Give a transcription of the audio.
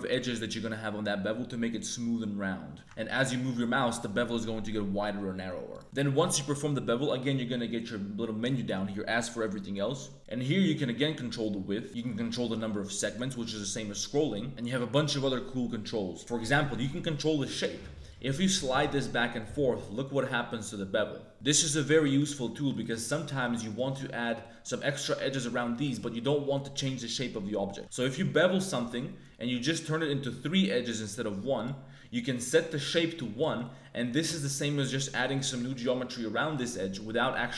edges that you're going to have on that bevel to make it smooth and round. And as you move your mouse, the bevel is going to get wider or narrower. Then once you perform the bevel, again, you're going to get your little menu down here, as for everything else. And here you can again control the width. You can control the number of segments, which is the same as scrolling. And you have a bunch of other cool controls. For example, you can control the shape. If you slide this back and forth, look what happens to the bevel. This is a very useful tool because sometimes you want to add some extra edges around these, but you don't want to change the shape of the object. So if you bevel something and you just turn it into 3 edges instead of 1, you can set the shape to 1, and this is the same as just adding some new geometry around this edge without actually